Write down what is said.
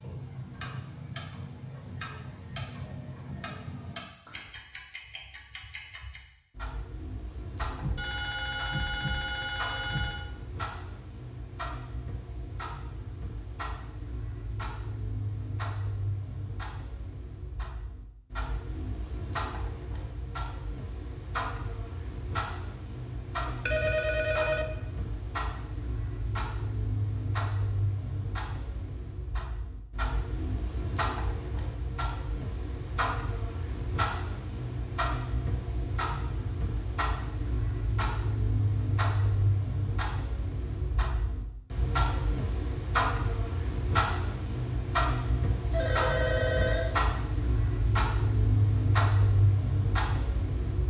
(no speech)